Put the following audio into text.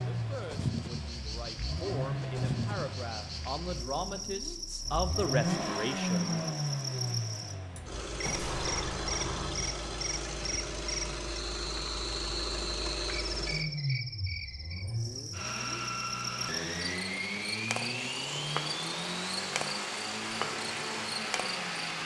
Form in a paragraph on the dramatists of the Restoration.